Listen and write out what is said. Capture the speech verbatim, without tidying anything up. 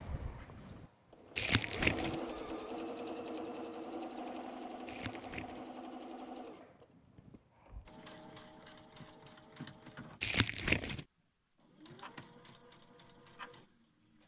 (no speech)